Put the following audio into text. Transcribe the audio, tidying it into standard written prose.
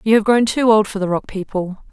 You have grown too old for the rock people.